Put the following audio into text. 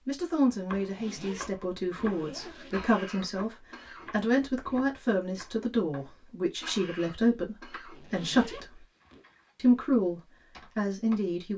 Mr. Thornton made a hasty step or two forwards, recovered himself, and went with quiet firmness to the door, which she had left open, and shut it. Tim Krule, as indeed he